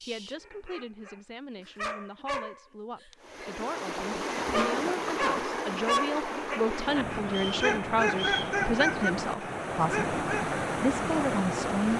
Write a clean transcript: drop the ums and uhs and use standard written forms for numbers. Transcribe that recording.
He had just completed his examination when the hall lights flew up. The door opened, and the owner of the house, a jovial, rotund figure in shirt and trousers, presented himself. Possibly. This favor on a strange